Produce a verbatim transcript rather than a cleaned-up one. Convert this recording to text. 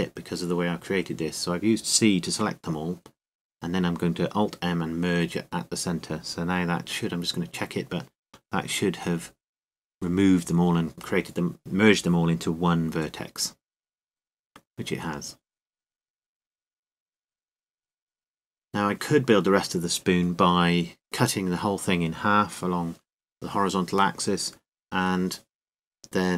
it because of the way I've created this. So I've used C to select them all, and then I'm going to Alt M and merge it at the center. So now that should, I'm just going to check it, but that should have removed them all and created them, merged them all into one vertex, which it has. Now I could build the rest of the spoon by cutting the whole thing in half along the horizontal axis and then